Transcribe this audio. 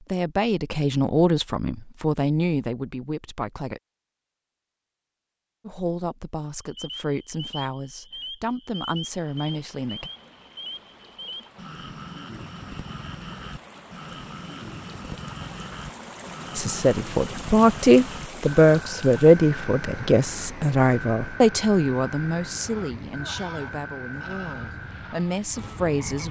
They obeyed occasional orders from him, for they knew they would be whipped by Claggett. He hauled up the baskets of fruits and flowers, dumped them unceremoniously in the necessary for the party. The Burkes were ready for their guests' arrival. They tell you are the most silly and shallow babble in the world. A mess of phrases